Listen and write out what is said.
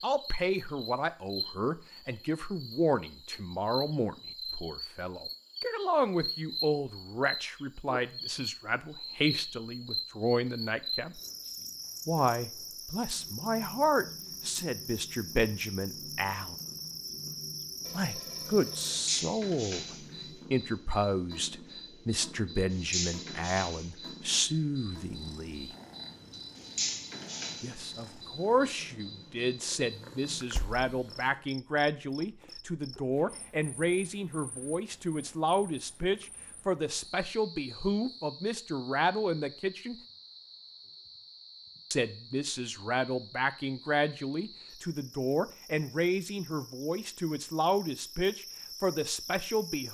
I'll pay her what I owe her and give her warning tomorrow morning, poor fellow." "Get along with you, old wretch," replied Mrs. Rattle, hastily withdrawing the nightcap. "Why, bless my heart," said Mr. Benjamin Allen. "My good soul," interposed Mr. Benjamin Allen soothingly. "Yes, of course you did," said Mrs. Rattle, backing gradually to the door and raising her voice to its loudest pitch for the special behoof of Mr. Rattle in the kitchen. Said Mrs. Rattle, backing gradually to the door and raising her voice to its loudest pitch for the special behoof